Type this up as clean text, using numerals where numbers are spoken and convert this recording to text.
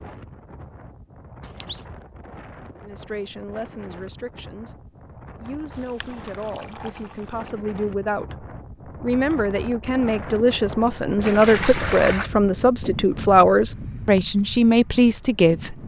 Administration lessens restrictions. Use no wheat at all, if you can possibly do without. Remember that you can make delicious muffins and other quick breads from the substitute flours. She may please to give